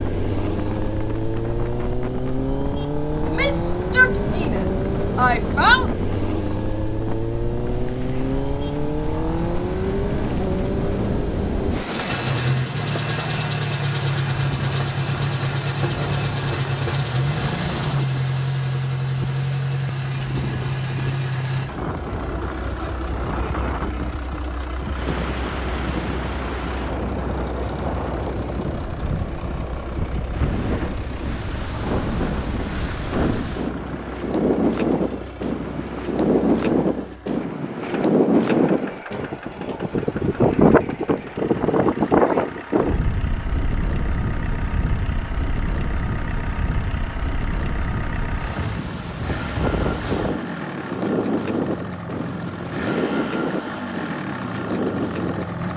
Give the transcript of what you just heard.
Mr. Penis, I found you.